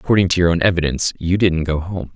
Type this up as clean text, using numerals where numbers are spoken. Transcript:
According to your own evidence, you didn't go home.